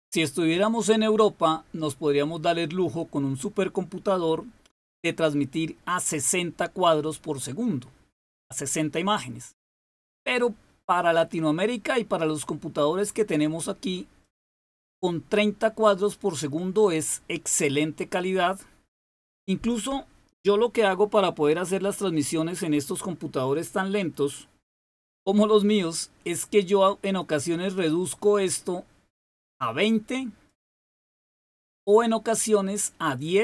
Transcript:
Si estuviéramos en Europa, nos podríamos dar el lujo con un supercomputador de transmitir a 60 cuadros por segundo, a 60 imágenes. Pero para Latinoamérica y para los computadores que tenemos aquí, con 30 cuadros por segundo es excelente calidad. Incluso yo lo que hago para poder hacer las transmisiones en estos computadores tan lentos como los míos es que yo en ocasiones reduzco esto a 20 o en ocasiones a 10